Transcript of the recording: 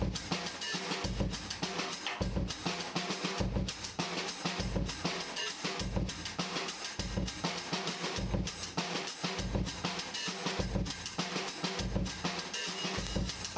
(no speech)